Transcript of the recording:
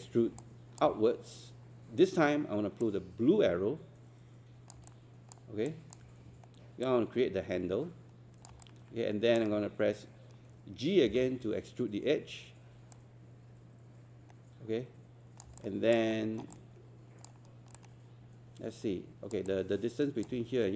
extrude outwards. This time I want to pull the blue arrow. Okay, I want to create the handle. Okay, and then I'm going to press G again to extrude the edge. Okay, and then let's see. Okay, the distance between here and